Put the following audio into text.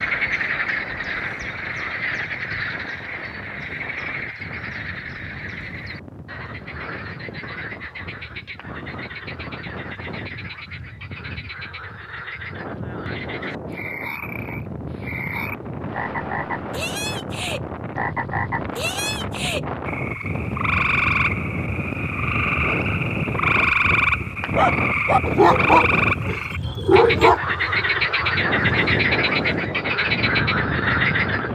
(no speech)